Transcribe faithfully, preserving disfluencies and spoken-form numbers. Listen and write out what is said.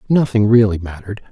Nothing really mattered.